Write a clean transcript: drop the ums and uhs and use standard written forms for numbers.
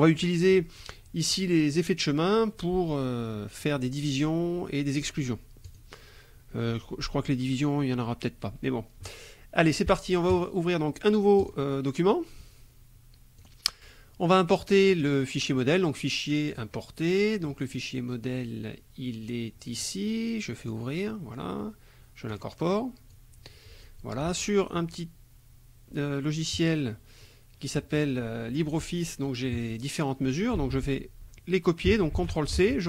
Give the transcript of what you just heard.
On va utiliser ici les effets de chemin pour faire des divisions et des exclusions. Je crois que les divisions, il n'y en aura peut-être pas, mais bon. Allez, c'est parti, on va ouvrir donc un nouveau document. On va importer le fichier modèle, donc fichier importé. Donc le fichier modèle, il est ici. Je fais ouvrir, voilà. Je l'incorpore. Voilà, sur un petit logiciel qui s'appelle LibreOffice, donc j'ai différentes mesures. Donc je vais les copier, donc CTRL-C.